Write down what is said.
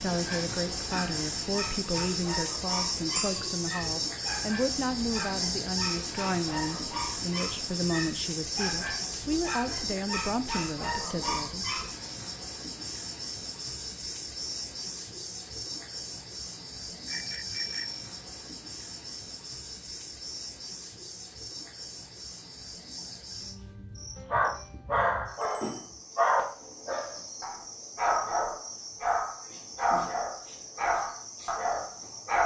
Sally heard a great clatter of 4 people leaving their clogs and cloaks in the hall, and would not move out of the unused drawing-room, in which for the moment she was seated. "We were out today on the Brompton Road," said the lady.